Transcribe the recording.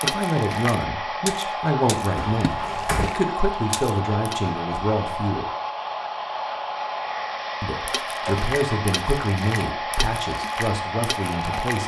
If I let it run, which I won't right now, but it could quickly fill the drive chamber with raw fuel. Repairs have been quickly made, patches thrust roughly into place